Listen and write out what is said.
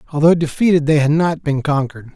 Although defeated, they had not been conquered.